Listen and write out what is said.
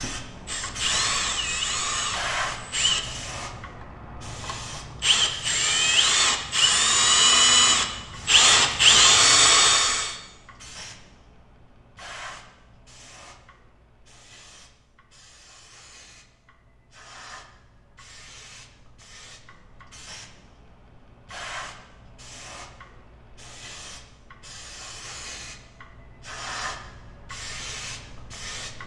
(no speech)